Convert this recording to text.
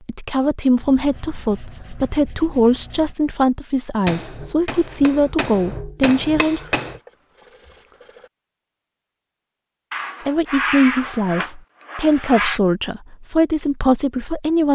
It covered him from head to foot, but had 2 holes just in front of his eyes, so he could see where to go. Then she arranged every evening in his life. Handcuff soldier, for it is impossible for anyone